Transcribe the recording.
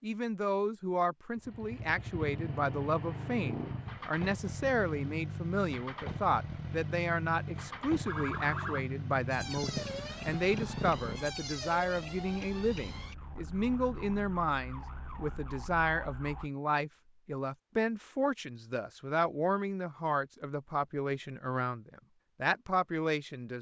Even those who are principally actuated by the love of fame are necessarily made familiar with the thought that they are not exclusively actuated by that motive, and they discover that the desire of getting a living is mingled in their minds with the desire of making life illustrious. Spend fortunes thus without warming the hearts of the population around them. That population does